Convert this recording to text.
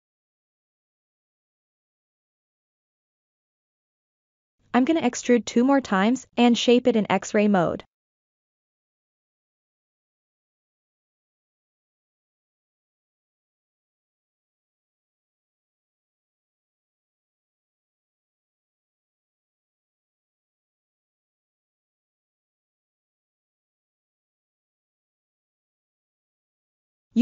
I'm going to extrude 2 more times and shape it in X-ray mode.